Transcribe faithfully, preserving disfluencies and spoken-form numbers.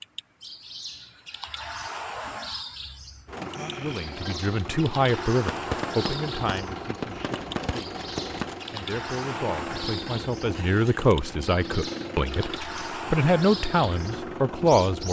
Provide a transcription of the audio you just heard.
Not willing to be driven too high up the river, hoping in time to keep them shifting free, and therefore resolved to place myself as near the coast as I could, but it had no talons or claws more.